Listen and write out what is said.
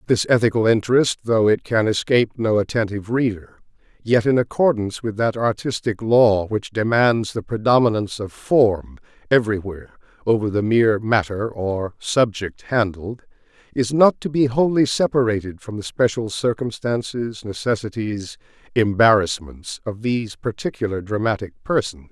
This ethical interest, though it can escape no attentive reader, yet in accordance with that artistic law which demands the predominance of form everywhere over the mere matter or subject handled, is not to be wholly separated from the special circumstances, necessities, embarrassments of these particular dramatic persons.